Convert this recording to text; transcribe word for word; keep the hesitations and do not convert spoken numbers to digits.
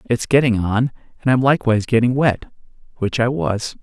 It's getting on, and I'm likewise getting wet, which I was.